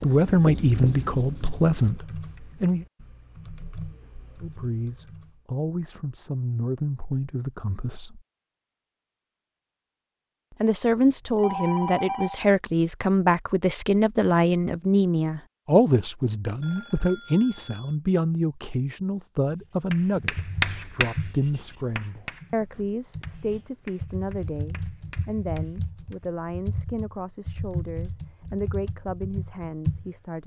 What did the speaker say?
The weather might even be called pleasant, and we have a breeze always from some northern point of the compass. And the servants told him that it was Heracles come back with the skin of the lion of Nemea. All this was done without any sound beyond the occasional thud of a nugget dropped in the scramble. Heracles stayed to feast another day, and then, with the lion's skin across his shoulders and the great club in his hands, he started